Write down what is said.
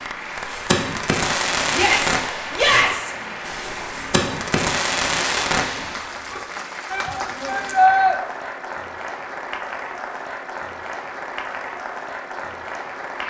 Yes! Yes!